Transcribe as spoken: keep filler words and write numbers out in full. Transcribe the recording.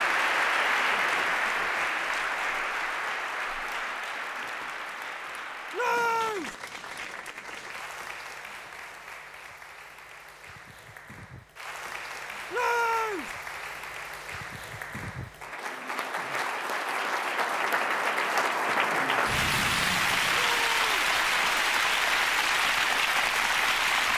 (no speech)